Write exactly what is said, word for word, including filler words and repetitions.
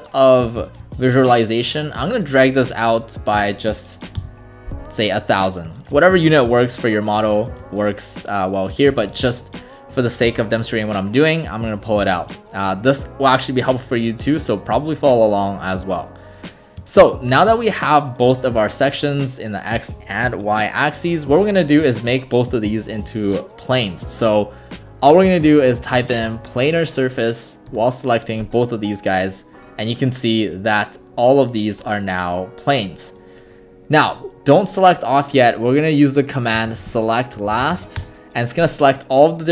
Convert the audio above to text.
of visualization, I'm gonna drag this out by just say a thousand. Whatever unit works for your model works uh, well here, but just for the sake of demonstrating what I'm doing, I'm gonna pull it out. Uh, this will actually be helpful for you too, so probably follow along as well. So now that we have both of our sections in the X and Y axes, what we're gonna do is make both of these into planes. So all we're gonna do is type in planar surface while selecting both of these guys, and you can see that all of these are now planes. Now, don't select off yet. We're gonna use the command select last, and it's gonna select all of the